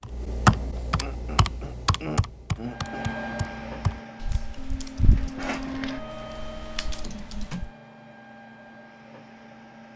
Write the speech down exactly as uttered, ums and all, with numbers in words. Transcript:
(no speech)